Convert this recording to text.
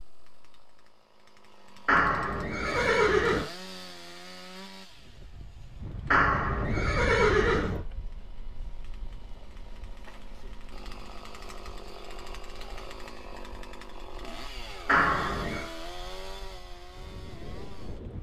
(no speech)